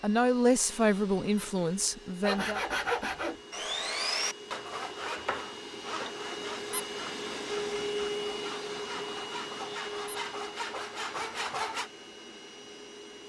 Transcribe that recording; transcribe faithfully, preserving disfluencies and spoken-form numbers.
a no less favourable influence than that.